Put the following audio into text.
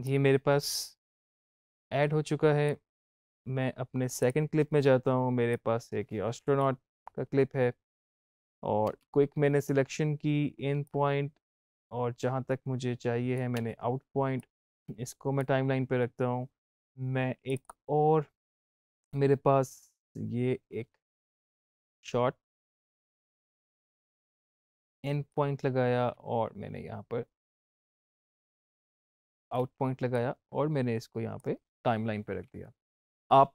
ये मेरे पास ऐड हो चुका है। मैं अपने सेकंड क्लिप में जाता हूँ। मेरे पास एक ये एस्ट्रोनॉट का क्लिप है और क्विक मैंने सिलेक्शन की इन पॉइंट और जहाँ तक मुझे चाहिए है मैंने आउट पॉइंट, इसको मैं टाइमलाइन पे रखता हूँ। मैं एक और मेरे पास ये एक शॉट एंड पॉइंट लगाया और मैंने यहाँ पर आउट पॉइंट लगाया और मैंने इसको यहाँ पे टाइमलाइन पे रख दिया। आप